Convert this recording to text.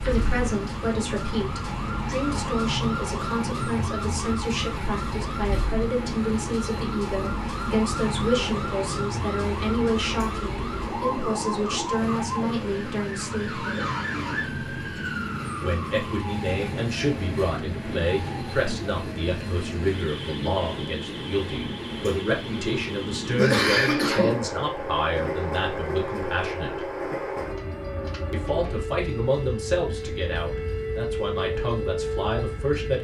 For the present, let us repeat, dream distortion is a consequence of the censorship practiced by accredited tendencies of the ego against those wish impulses that are in any way shocking, impulses which stir in us nightly during sleep. When equity may and should be brought into play, press not the utmost rigor of the law against the guilty, for the reputation of the stern judge stands not higher than that of the compassionate. They fall to fighting among themselves to get out. That's why my tongue lets fly the first that